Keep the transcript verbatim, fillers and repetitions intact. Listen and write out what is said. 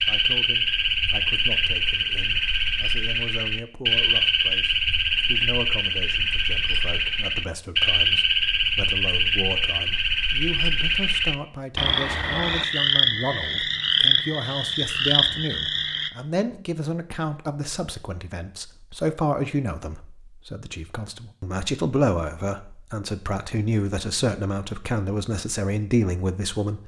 I told him I could not take him in, as the inn was only a poor, rough place, with no accommodation for gentlefolk at the best of times, let alone wartime. You had better start by telling us how this young man Ronald came to your house yesterday afternoon, and then give us an account of the subsequent events, so far as you know them, said the Chief Constable. Much it'll blow over, answered Pratt, who knew that a certain amount of candour was necessary in dealing with this woman.